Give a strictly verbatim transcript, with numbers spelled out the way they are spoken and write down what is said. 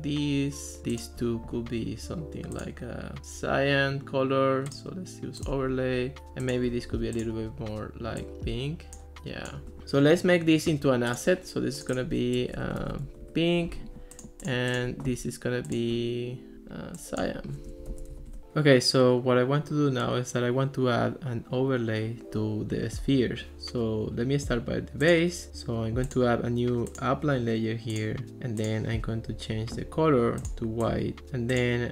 these. These two could be something like a cyan color, so let's use overlay, and maybe this could be a little bit more like pink. Yeah, so let's make this into an asset. So this is gonna be uh, pink, and this is gonna be uh, cyan. Okay, so what I want to do now is that I want to add an overlay to the sphere. So let me start by the base. So I'm going to add a new outline layer here, and then I'm going to change the color to white, and then